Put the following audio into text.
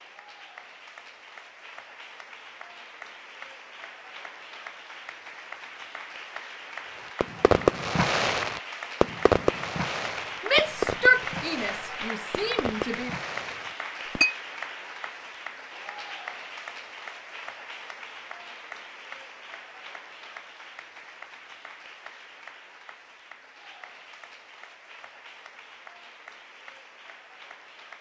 Mr. Penis, you seem to be...